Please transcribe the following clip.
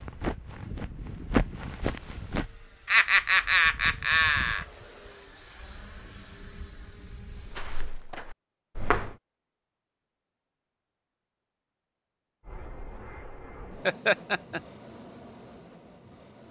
(no speech)